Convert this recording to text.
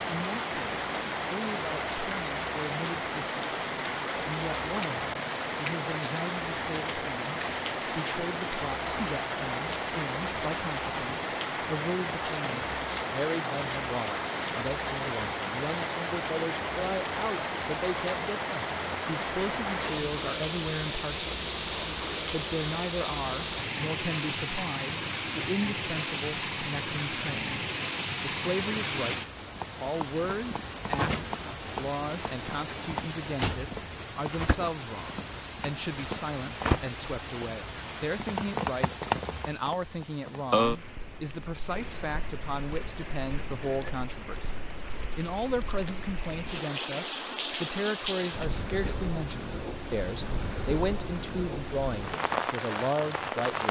In that case, only about 20 were admitted to the site, and yet one of them, in his anxiety to save a friend, betrayed the plot to that friend and, by consequence, averted the calamity. Harry Van Hemrock, about to one, young single fellows cry out, but they can't get them. The explosive materials are everywhere in Parksville, but there neither are, nor can be supplied, the indispensable connecting trains. If slavery is right, all words, acts, laws, and constitutions against it are themselves wrong, and should be silenced and swept away. Their thinking it right, and our thinking it wrong, is the precise fact upon which depends the whole controversy. In all their present complaints against us, the territories are scarcely mentioned. They went into the drawing room. There's a large, bright